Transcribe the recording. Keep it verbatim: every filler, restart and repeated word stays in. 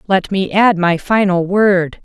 Let me add my final word.